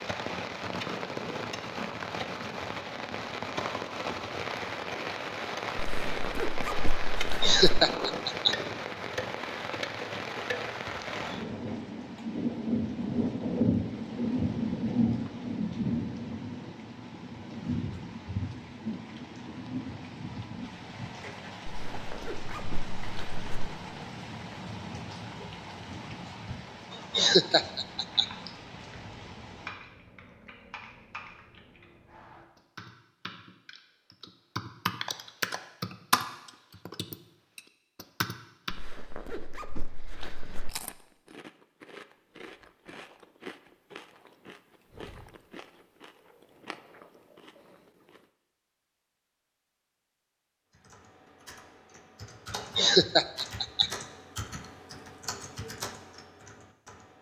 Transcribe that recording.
(no speech)